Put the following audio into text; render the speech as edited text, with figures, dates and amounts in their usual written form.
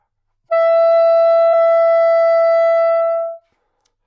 (no speech)